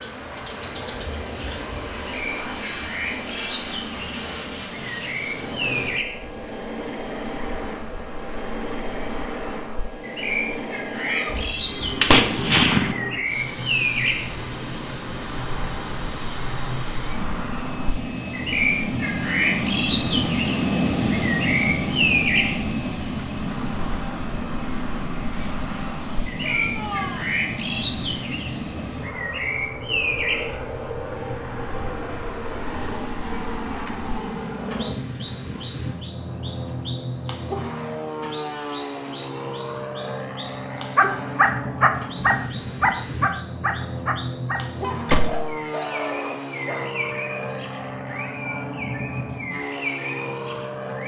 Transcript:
(no speech)